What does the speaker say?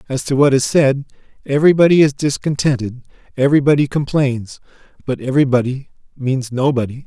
As to what is said, everybody is discontented, everybody complains, but everybody means nobody.